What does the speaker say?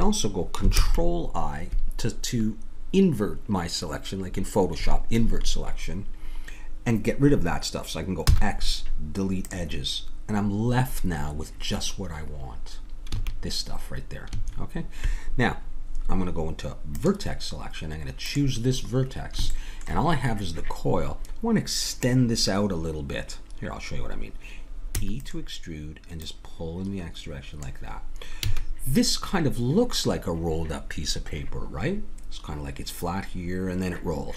also go Control-I to invert my selection, like in Photoshop, invert selection, and get rid of that stuff. So I can go X, delete edges, and I'm left now with just what I want. This stuff right there. Okay. Now I'm going to go into vertex selection. I'm going to choose this vertex, and all I have is the coil. I want to extend this out a little bit. Here, I'll show you what I mean. E to extrude, and just pull in the X direction like that. This kind of looks like a rolled up piece of paper, right? It's kind of like it's flat here and then it rolls.